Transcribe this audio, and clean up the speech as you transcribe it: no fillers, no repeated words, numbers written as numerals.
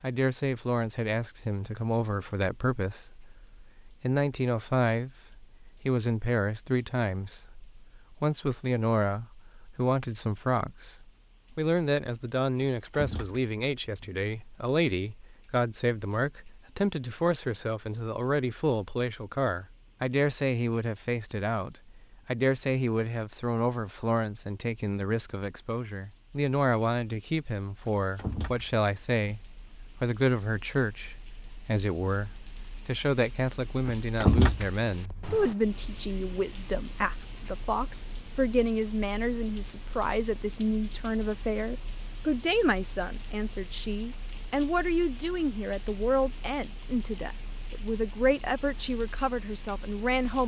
I dare say Florence had asked him to come over for that purpose. In 1905 he was in Paris 3 times, once with Leonora, who wanted some frocks. We learned that as the Dawn Noon Express was leaving H yesterday, a lady, God save the mark, attempted to force herself into the already full palatial car. I dare say he would have faced it out. I dare say he would have thrown over Florence and taken the risk of exposure. Leonora wanted to keep him for, what shall I say, for the good of her church, as it were, to show that Catholic women do not lose their men. "Who has been teaching you wisdom?" asked the fox, forgetting his manners in his surprise at this new turn of affairs. "Good day, my son," answered she, "and what are you doing here at the world's end?" Into death. With a great effort she recovered herself and ran home